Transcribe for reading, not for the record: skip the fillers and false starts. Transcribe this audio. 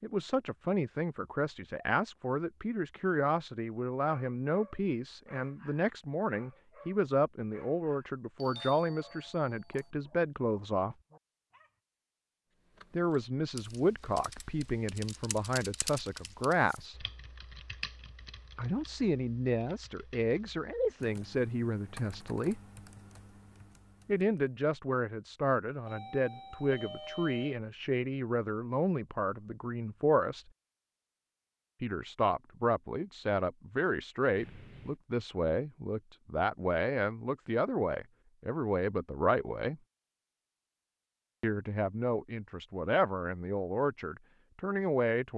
It was such a funny thing for Cresty to ask for that Peter's curiosity would allow him no peace, and the next morning he was up in the Old Orchard before jolly Mr. Sun had kicked his bedclothes off. There was Mrs. Woodcock peeping at him from behind a tussock of grass. "I don't see any nest or eggs or anything," said he rather testily. It ended just where it had started, on a dead twig of a tree in a shady, rather lonely part of the Green Forest. Peter stopped abruptly, sat up very straight, looked this way, looked that way, and looked the other way, every way but the right way. He appeared to have no interest whatever in the Old Orchard, turning away toward